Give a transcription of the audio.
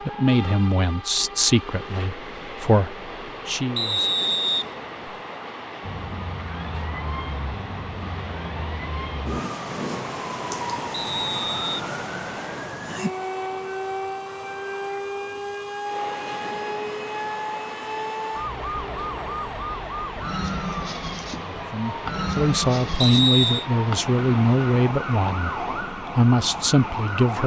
that made him wince secretly, for she was... I saw plainly that there was really no way but one. I must simply give her